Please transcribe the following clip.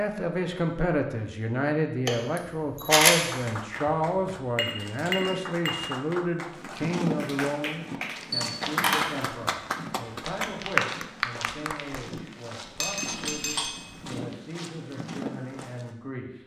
Of his competitors united the Electoral College, and Charles was unanimously saluted King of the Romans and future Emperor, a title which, in the same age, was prosecuted in the Caesars of Germany and Greece.